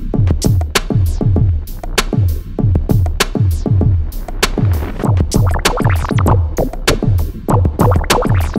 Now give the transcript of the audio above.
(no speech)